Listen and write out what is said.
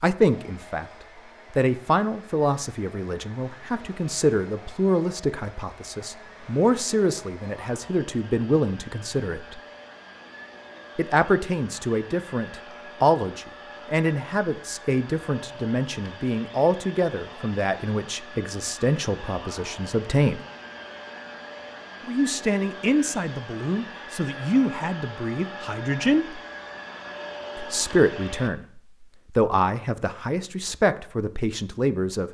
I think, in fact, that a final philosophy of religion will have to consider the pluralistic hypothesis more seriously than it has hitherto been willing to consider it. It appertains to a different ology and inhabits a different dimension of being altogether from that in which existential propositions obtain. Were you standing inside the balloon so that you had to breathe hydrogen? Spirit return. Though I have the highest respect for the patient labors of